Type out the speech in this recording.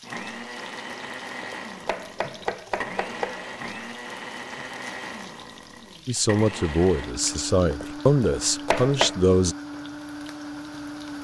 We so much avoid as society. From this, punish those